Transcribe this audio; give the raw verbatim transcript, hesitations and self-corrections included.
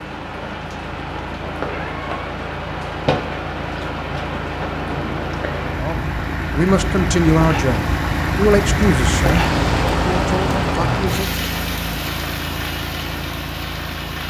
We must continue our journey. You will excuse us, sir.